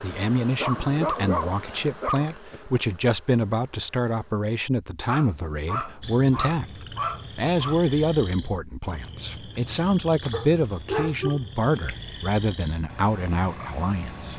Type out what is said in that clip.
the ammunition plant and the rocket ship plant, which had just been about to start operation at the time of the raid, were intact, as were the other important plants. It sounds like a bit of occasional barter rather than an out-and-out alliance.